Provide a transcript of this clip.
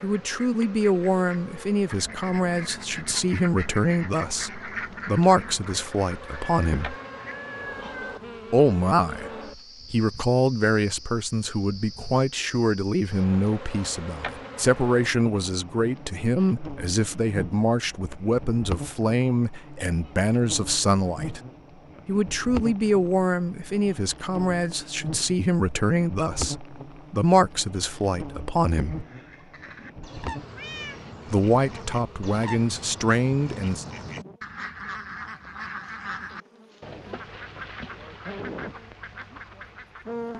It would truly be a warning if any of his comrades should see him returning thus, the marks of his flight upon him. Oh my! He recalled various persons who would be quite sure to leave him no peace about it. Separation was as great to him as if they had marched with weapons of flame and banners of sunlight. It would truly be a worm if any of his comrades should see him returning thus, the marks of his flight upon him. The white-topped wagons strained and